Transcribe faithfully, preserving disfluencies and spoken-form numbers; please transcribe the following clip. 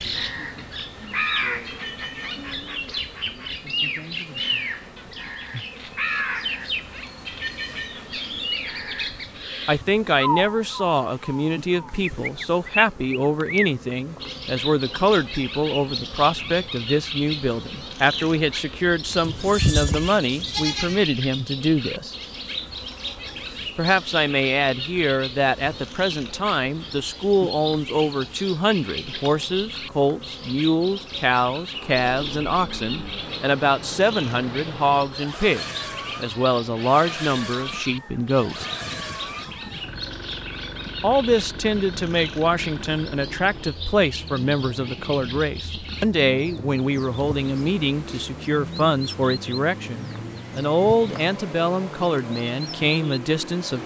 I think I never saw a community of people so happy over anything as were the colored people over the prospect of this new building. After we had secured some portion of the money, we permitted him to do this. Perhaps I may add here that at the present time, the school owns over two hundred horses, colts, mules, cows, calves, and oxen, and about seven hundred hogs and pigs, as well as a large number of sheep and goats. All this tended to make Washington an attractive place for members of the colored race. One day, when we were holding a meeting to secure funds for its erection, an old antebellum colored man came a distance of